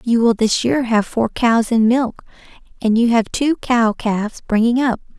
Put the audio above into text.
You will this year have 4 cows in milk, and you have 2 cow calves bringing up.